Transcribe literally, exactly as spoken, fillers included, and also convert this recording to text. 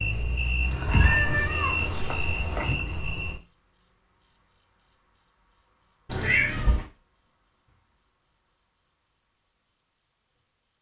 (no speech)